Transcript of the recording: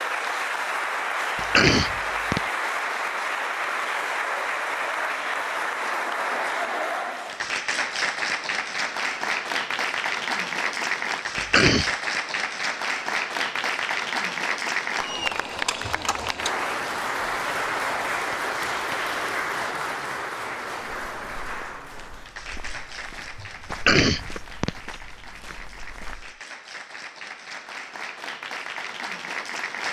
(no speech)